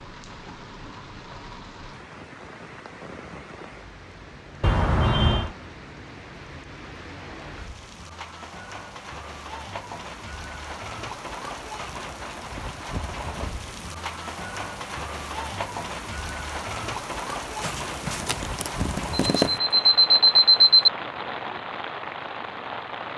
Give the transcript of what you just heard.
(no speech)